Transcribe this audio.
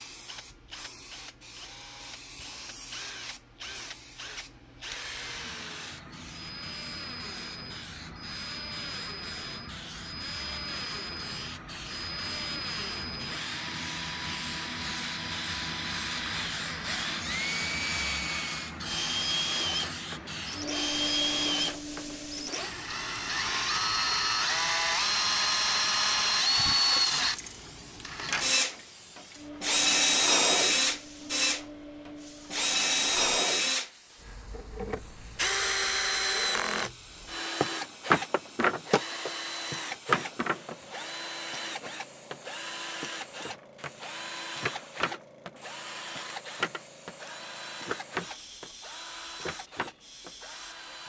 (no speech)